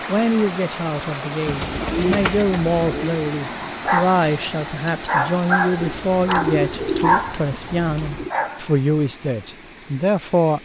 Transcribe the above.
When you get out of the gates, you may go more slowly. I shall perhaps join you before you get to Torrespiano. For you is dead. Therefore,